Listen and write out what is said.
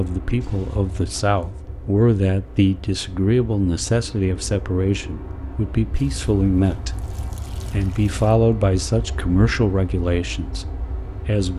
of the people of the South were that the disagreeable necessity of separation would be peacefully met and be followed by such commercial regulations as